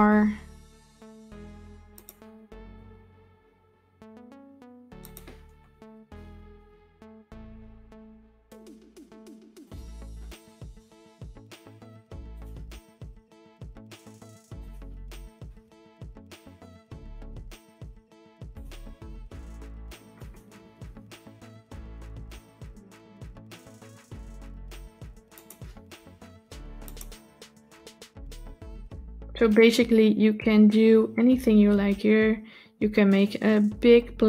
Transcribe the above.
So basically you can do anything you like here. You can make a big